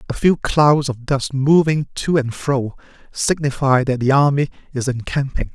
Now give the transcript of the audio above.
A few clouds of dust moving to and fro signify that the army is encamping.